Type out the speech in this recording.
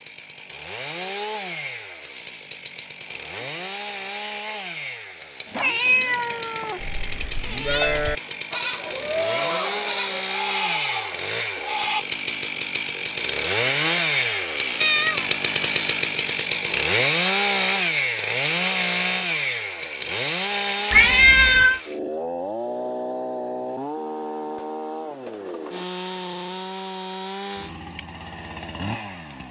(no speech)